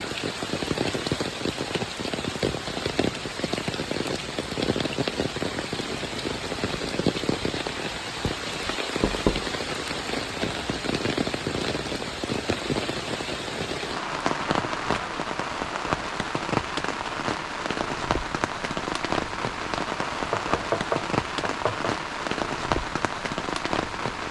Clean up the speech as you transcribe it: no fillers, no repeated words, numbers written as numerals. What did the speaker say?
(no speech)